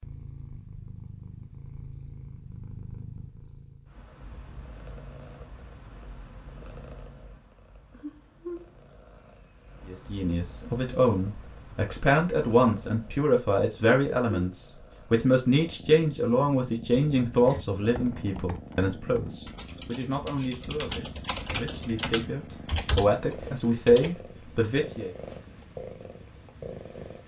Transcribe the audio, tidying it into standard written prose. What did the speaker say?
Genius of its own, expand at once and purify its very elements, which must needs change along with the changing thoughts of living people, and its prose, which is not only fervid, richly figured, poetic as we say, but vitiated.